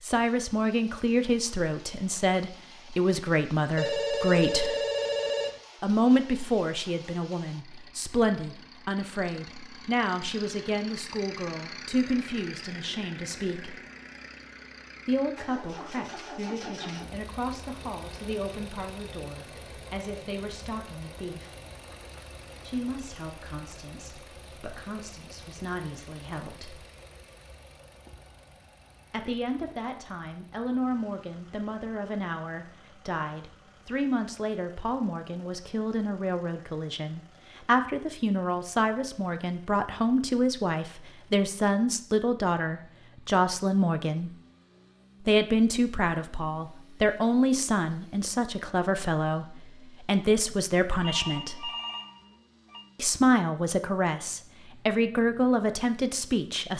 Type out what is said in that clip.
Cyrus Morgan cleared his throat and said, "It was great, Mother, great." A moment before she had been a woman, splendid, unafraid. Now she was again the schoolgirl, too confused and ashamed to speak. The old couple crept through the kitchen and across the hall to the open parlor door, as if they were stalking a thief. She must help Constance, but Constance was not easily helped. At the end of that time, Eleanor Morgan, the mother of an hour, died. 3 months later, Paul Morgan was killed in a railroad collision. After the funeral, Cyrus Morgan brought home to his wife their son's little daughter, Jocelyn Morgan. They had been too proud of Paul, their only son and such a clever fellow, and this was their punishment. Every smile was a caress, every gurgle of attempted speech a